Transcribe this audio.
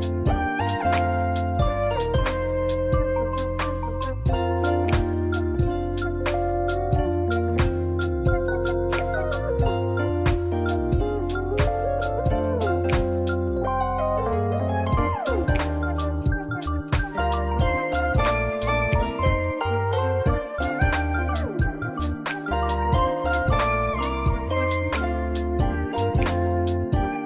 (no speech)